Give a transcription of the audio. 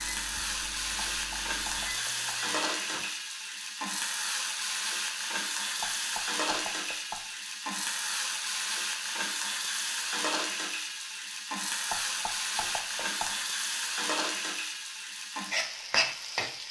(no speech)